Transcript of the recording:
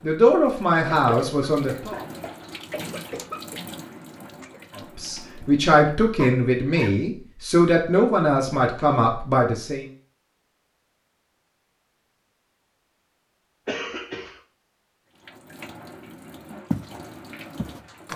The door of my house was on the top, which I took in with me so that no one else might come up by the same.